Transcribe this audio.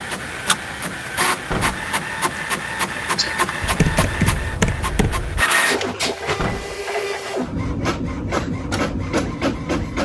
(no speech)